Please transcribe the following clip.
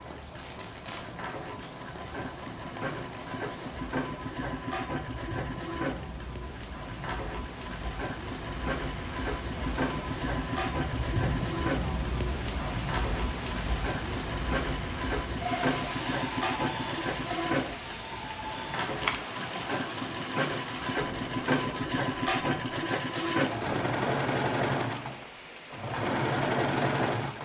(no speech)